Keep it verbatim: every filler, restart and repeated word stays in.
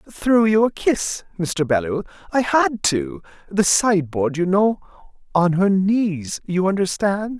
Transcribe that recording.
Threw you a kiss, Mister Bellew. I had to. The sideboard, you know. On her knees, you understand?